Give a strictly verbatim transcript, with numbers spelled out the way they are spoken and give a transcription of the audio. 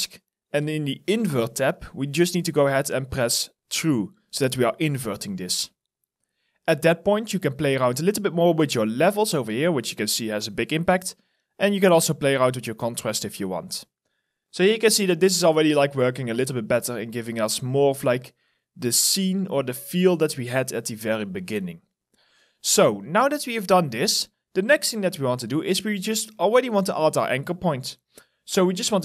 And in the invert tab, we just need to go ahead and press true so that we are inverting this. At that point, you can play around a little bit more with your levels over here, which you can see has a big impact. And you can also play around with your contrast if you want. So here you can see that this is already like working a little bit better and giving us more of like the scene or the feel that we had at the very beginning. So now that we have done this, the next thing that we want to do is we just already want to add our anchor point. So we just want